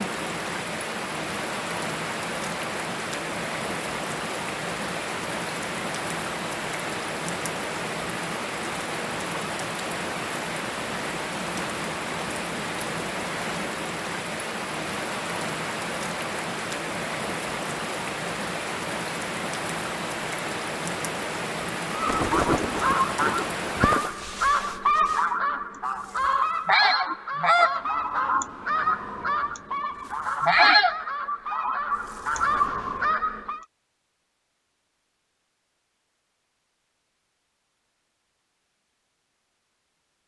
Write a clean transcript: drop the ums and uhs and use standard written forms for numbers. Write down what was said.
(no speech)